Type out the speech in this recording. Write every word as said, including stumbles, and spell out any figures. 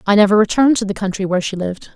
I never returned to the country where she lived.